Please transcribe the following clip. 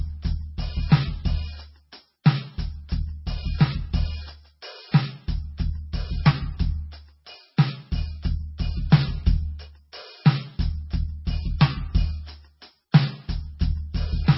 (no speech)